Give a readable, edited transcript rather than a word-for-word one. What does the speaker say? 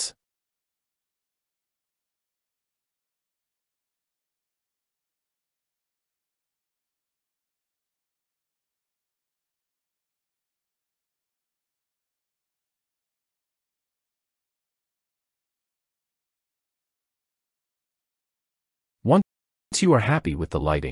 Schwarz. Once you are happy with the lighting,